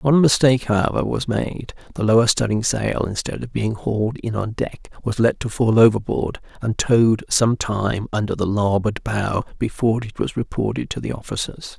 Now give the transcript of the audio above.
One mistake, however, was made. The lower studding sail, instead of being hauled in on deck, was let to fall overboard and towed some time under the larboard bow before it was reported to the officers.